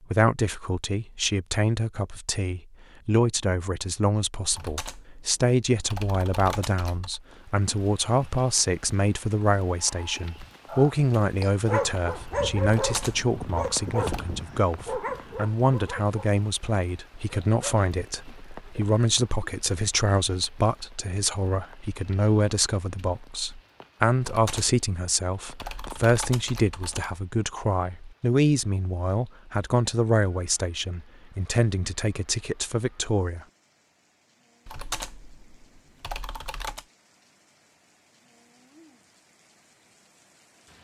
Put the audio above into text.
Without difficulty, she obtained her cup of tea, loitered over it as long as possible, stayed yet a while about the downs, and towards 6:30 made for the railway station. Walking lightly over the turf, she noticed the chalk mark significant of golf, and wondered how the game was played. He could not find it. He rummaged the pockets of his trousers, but, to his horror, he could nowhere discover the box. And, after seating herself, the first thing she did was to have a good cry. Louise, meanwhile, had gone to the railway station, intending to take a ticket for Victoria.